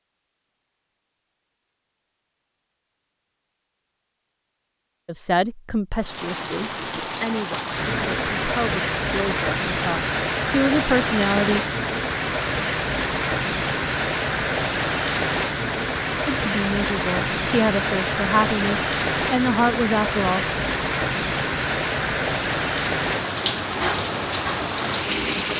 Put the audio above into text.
have said, tempestuously, anyone who compelled the situation and thought, feel the personality to be miserable. She had a thirst for happiness, and the heart was after all